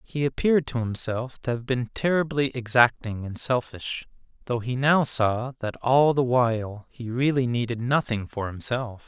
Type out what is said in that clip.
He appeared to himself to have been terribly exacting and selfish, though he now saw that all the while he really needed nothing for himself.